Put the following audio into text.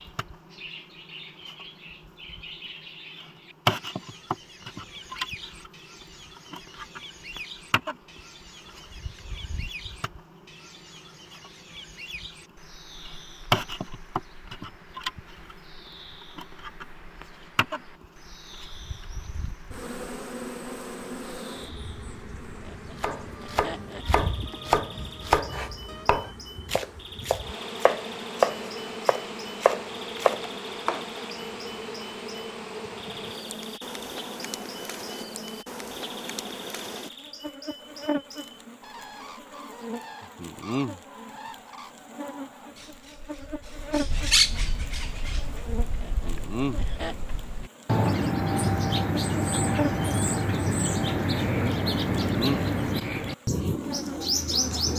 (no speech)